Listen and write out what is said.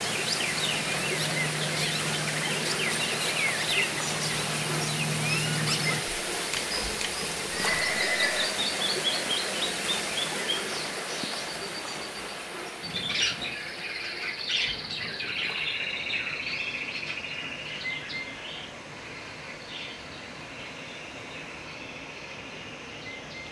(no speech)